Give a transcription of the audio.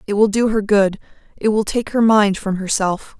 It will do her good. It will take her mind from herself.